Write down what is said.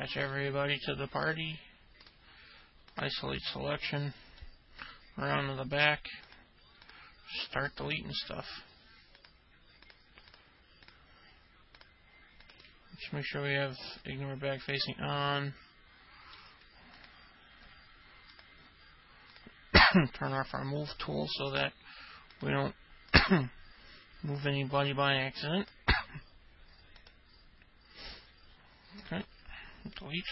Match everybody to the party. Isolate selection. Around to the back. Start deleting stuff. Just make sure we have ignore back facing on. Turn off our move tool so that we don't move anybody by accident. Okay. Delete.